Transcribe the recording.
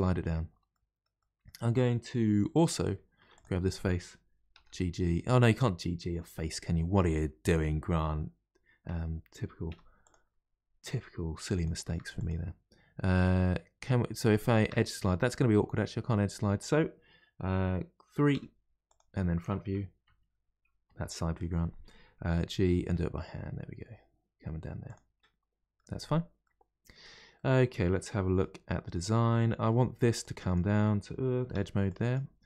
slide it down. I'm going to also grab this face. GG. Oh no, you can't GG a face, can you? What are you doing, Grant? Typical silly mistakes from me there. So if I edge slide, that's going to be awkward actually. I can't edge slide. So 3 and then front view. That's side view, Grant. G and do it by hand. There we go. Coming down there. That's fine. Okay, let's have a look at the design. I want this to come down to edge mode there.